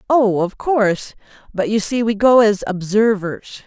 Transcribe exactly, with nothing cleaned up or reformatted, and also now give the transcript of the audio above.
Oh, of course. But you see, we go as observers.